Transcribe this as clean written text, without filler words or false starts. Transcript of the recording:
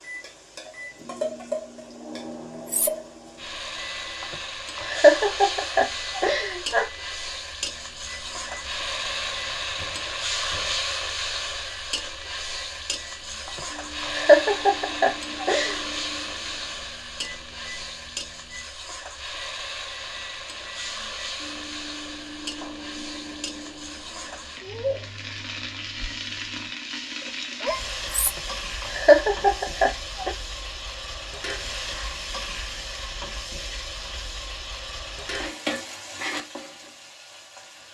(no speech)